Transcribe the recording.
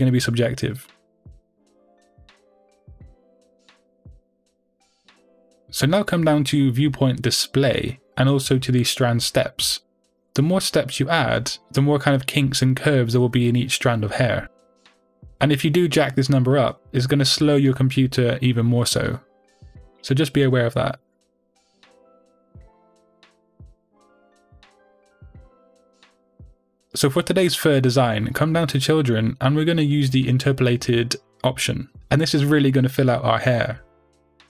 going to be subjective. So now come down to viewpoint display and also to the strand steps. The more steps you add, the more kind of kinks and curves there will be in each strand of hair. And if you do jack this number up, it's going to slow your computer even more so. So just be aware of that. So for today's fur design, come down to children and we're going to use the interpolated option. And this is really going to fill out our hair.